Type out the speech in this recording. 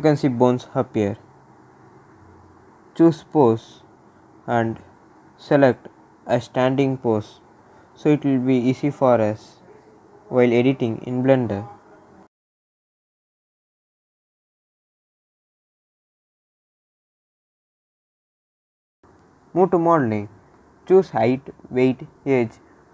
you can see bones appear. Choose pose and select a standing pose, so it will be easy for us while editing in Blender. Move to modeling. Choose height, weight, edge